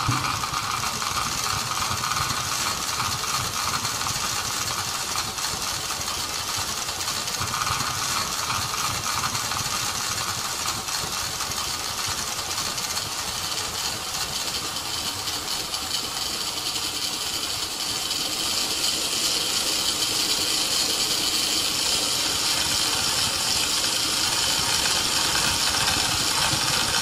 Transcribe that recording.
(no speech)